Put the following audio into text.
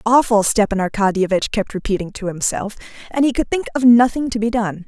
"Awful," Stepan Arkadyevitch kept repeating to himself, and he could think of nothing to be done.